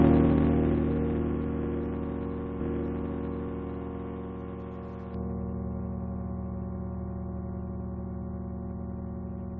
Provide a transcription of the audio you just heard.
(no speech)